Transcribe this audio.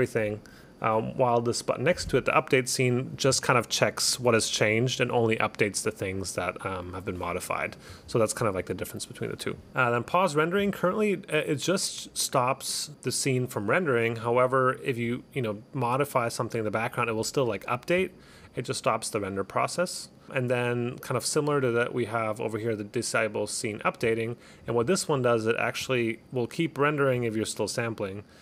everything, while this button next to it, the update scene, just kind of checks what has changed and only updates the things that have been modified. So that's kind of like the difference between the two. Then pause rendering. Currently, it just stops the scene from rendering. However, if you modify something in the background, it will still like update. It just stops the render process. And then kind of similar to that, we have over here the disable scene updating. And what this one does, it actually will keep rendering if you're still sampling.